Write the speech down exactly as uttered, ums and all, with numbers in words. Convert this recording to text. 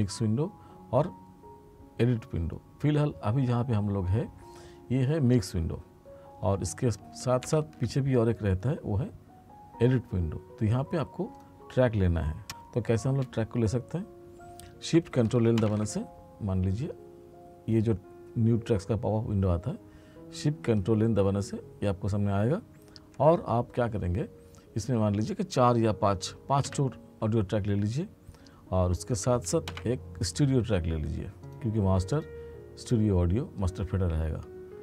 Mix window और edit window. फिलहाल अभी जहाँ पे हम लोग है ये है मिक्स विंडो, और इसके साथ साथ पीछे भी और एक रहता है वो है एडिट विंडो। तो यहाँ पे आपको ट्रैक लेना है। तो कैसे हम लोग ट्रैक को ले सकते हैं, शिफ्ट कंट्रोल एल दबाने से मान लीजिए ये जो न्यू ट्रैक्स का पॉपअप विंडो आता है, शिफ्ट कंट्रोल एल दबाने से ये आपको सामने आएगा। और आप क्या करेंगे, इसमें मान लीजिए कि चार या पाँच पाँच टूर ऑडियो ट्रैक ले लीजिए, और उसके साथ साथ एक स्टूडियो ट्रैक ले लीजिए, क्योंकि master studio audio master fader रहेगा।